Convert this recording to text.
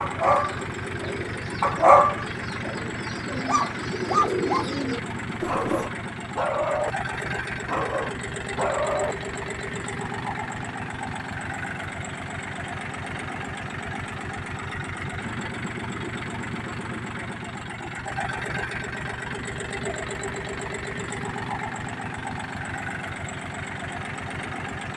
(no speech)